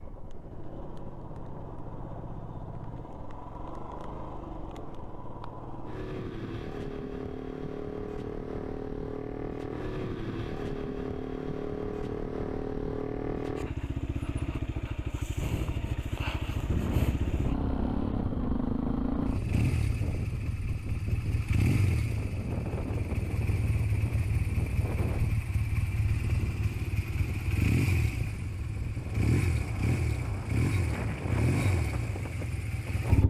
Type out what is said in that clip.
(no speech)